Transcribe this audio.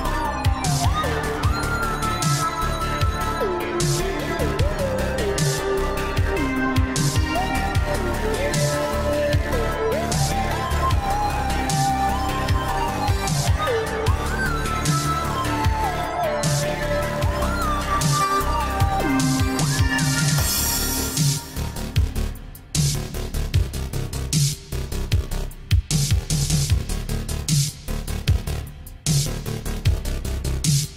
(no speech)